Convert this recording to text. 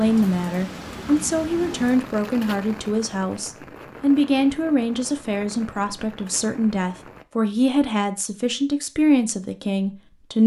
explain the matter, and so he returned broken-hearted to his house, and began to arrange his affairs in prospect of certain death, for he had had sufficient experience of the king to